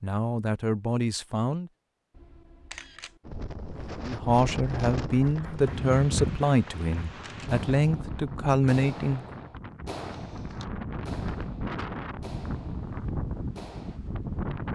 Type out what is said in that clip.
Now that her body is found, harsher have been the terms applied to him, at length to culminate in